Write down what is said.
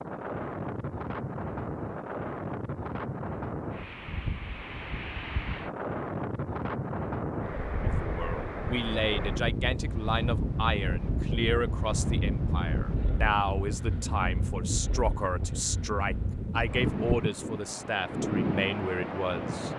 We laid a gigantic line of iron clear across the Empire. Now is the time for Stroker to strike. I gave orders for the staff to remain where it was.